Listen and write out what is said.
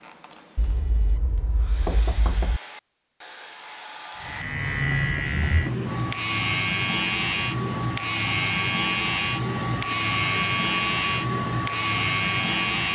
(no speech)